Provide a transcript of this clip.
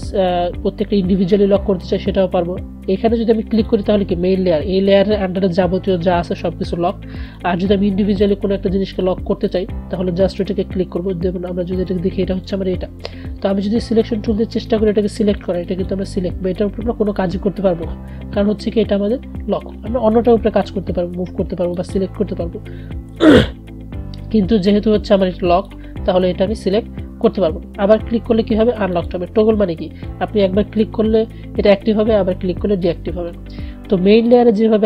প্রত্যেকটা individually lock করতে চাই সেটাও পারবো। এখানে যদি আমি ক্লিক করি তাহলে কি মেইন লেয়ার, এই লেয়ারের আন্ডারে যাবতীয় যা আছে সব কিছু লক। আর যদি আমি ইন্ডিভিজুয়ালি কোনো একটা জিনিসকে লক করতে চাই তাহলে জাস্ট এটাকে ক্লিক করবো। দেখুন আমরা যদি এটাকে দেখি এটা হচ্ছে আমার এটা। তো আমি যদি সিলেকশন টুল দিয়ে চেষ্টা করি এটাকে সিলেক্ট করা, এটা কিন্তু আমরা সিলেক্ট বা এটার উপর আমরা কোনো কাজই করতে পারবো না, কারণ হচ্ছে কি এটা আমাদের লক। আমরা অন্যটার উপরে কাজ করতে পারবো, মুভ করতে পারবো বা সিলেক্ট করতে পারবো, কিন্তু যেহেতু হচ্ছে আমার এটা লক তাহলে এটা আমি সিলেক্ট করতে পারবো। আবার ক্লিক করলে কি হবে, আনলকড হবে। টগল মানে কি, আপনি একবার ক্লিক করলে এটা অ্যাক্টিভ হবে, আবার ক্লিক করলে ডিঅ্যাক্টিভ হবে। তো মেইন লেয়ারে যেভাবে